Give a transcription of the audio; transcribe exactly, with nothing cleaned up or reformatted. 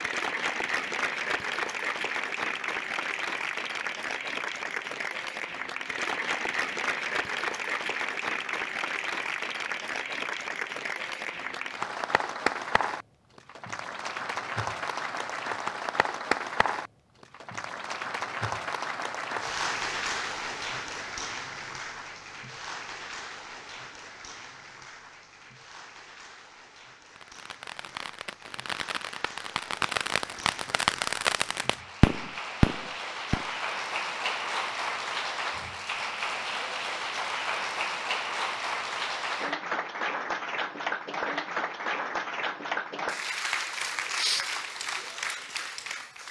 (no speech)